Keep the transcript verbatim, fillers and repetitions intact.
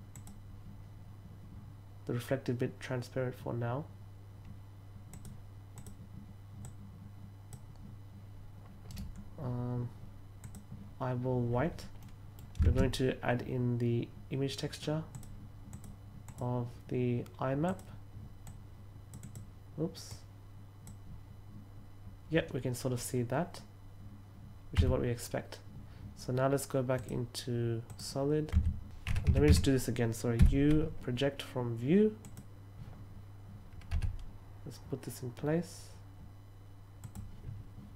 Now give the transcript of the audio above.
the reflected bit transparent for now. Um, eyeball white. We're going to add in the image texture of the eye map. Oops. Yep, we can sort of see that, which is what we expect. So now let's go back into solid. Let me just do this again. So U project from view. Let's put this in place.